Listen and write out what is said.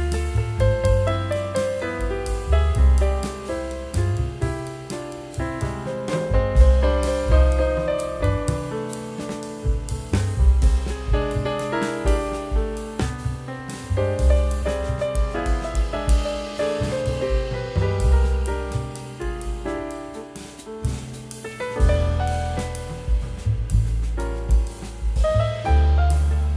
(no speech)